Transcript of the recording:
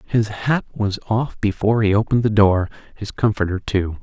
His hat was off before he opened the door, his comforter too.